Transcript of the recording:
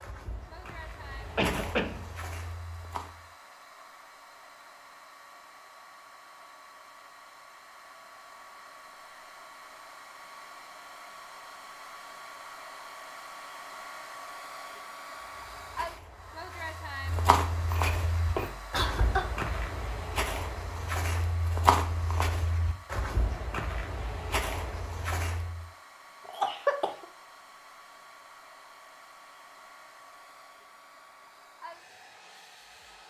(no speech)